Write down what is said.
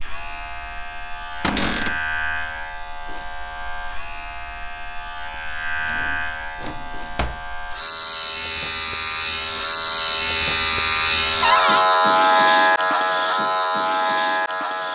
(no speech)